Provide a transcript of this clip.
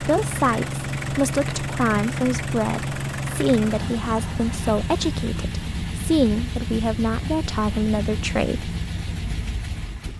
Bill Sikes must look to crime for his bread, seeing that he has been so educated, seeing that we have not yet taught him another trade.